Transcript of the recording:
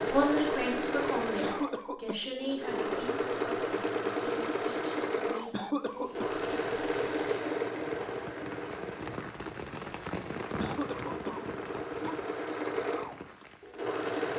On request for comment, Keshani had repeated the substance of the speech.